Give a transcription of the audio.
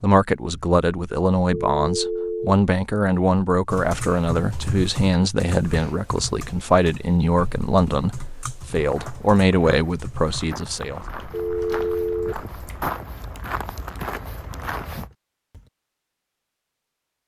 The market was glutted with Illinois bonds, one banker and one broker after another, to whose hands they had been recklessly confided in New York and London, failed or made away with the proceeds of sale.